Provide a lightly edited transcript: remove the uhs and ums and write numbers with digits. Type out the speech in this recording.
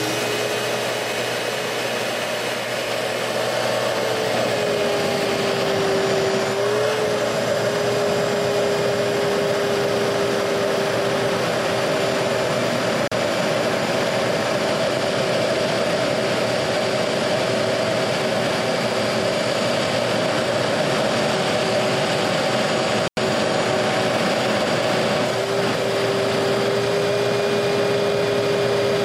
(no speech)